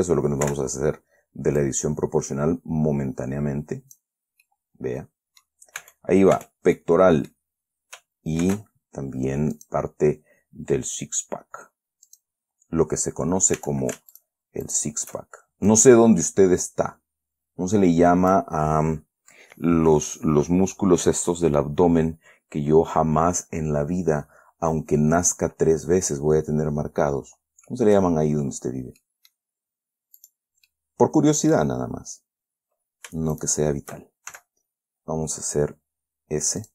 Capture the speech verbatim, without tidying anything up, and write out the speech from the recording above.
Eso es lo que nos vamos a hacer de la edición proporcional momentáneamente. Vea. Ahí va, pectoral y también parte del six-pack. Lo que se conoce como el six-pack. No sé dónde usted está. No se le llama a um, los, los músculos estos del abdomen que yo jamás en la vida, aunque nazca tres veces, voy a tener marcados. ¿Cómo se le llaman ahí donde usted vive? Por curiosidad nada más. No que sea vital. Vamos a hacer ese.